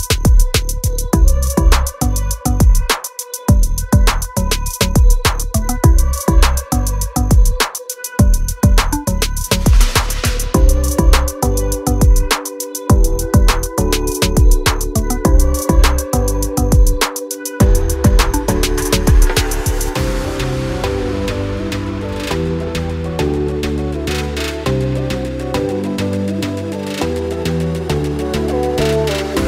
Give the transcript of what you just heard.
(no speech)